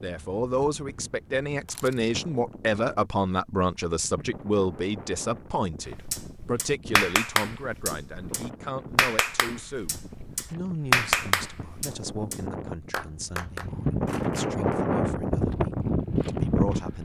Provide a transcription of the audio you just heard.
Therefore, those who expect any explanation whatever upon that branch of the subject will be disappointed. Particularly Tom Gradgrind, and he can't know it too soon. No news, Constable. Let us walk in the country on Sunday morning. Strength enough for another week. To be brought up in